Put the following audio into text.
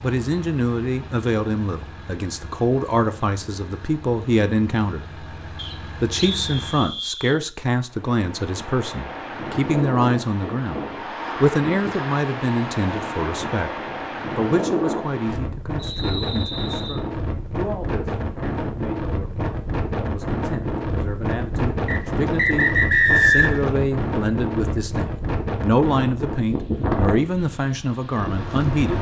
But his ingenuity availed him little against the cold artifices of the people he had encountered. The chiefs in front scarce cast a glance at his person, keeping their eyes on the ground, with an air that might have been intended for respect, but which it was quite easy to construe into distrust. To all this, Cranmer made no reply, but was content to preserve an attitude in which dignity was singularly blended with disdain. No line of the paint, nor even the fashion of a garment, unheeded